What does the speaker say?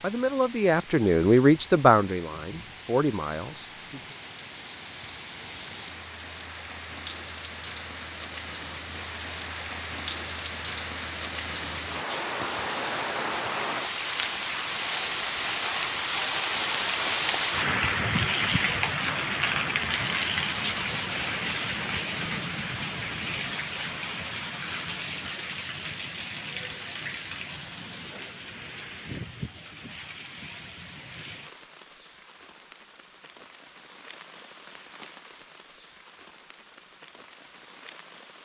By the middle of the afternoon, we reached the boundary line, 40 miles.